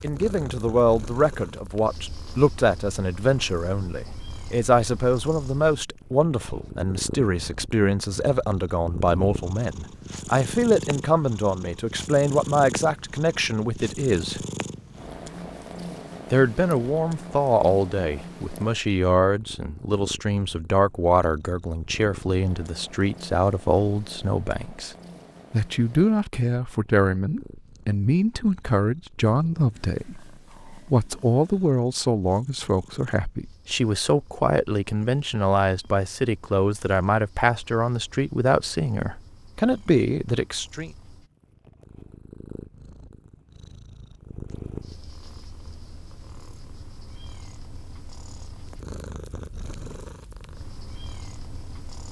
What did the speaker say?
In giving to the world the record of what, looked at as an adventure only, is, I suppose, one of the most wonderful and mysterious experiences ever undergone by mortal men, I feel it incumbent on me to explain what my exact connection with it is. There had been a warm thaw all day, with mushy yards and little streams of dark water gurgling cheerfully into the streets out of old snowbanks. That you do not care for dairymen, and mean to encourage John Loveday. What's all the world so long as folks are happy? She was so quietly conventionalized by city clothes that I might have passed her on the street without seeing her. Can it be that extreme...